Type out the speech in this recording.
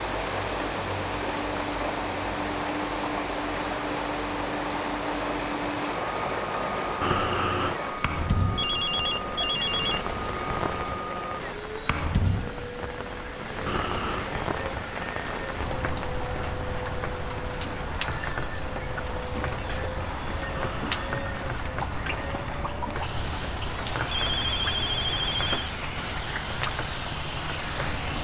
(no speech)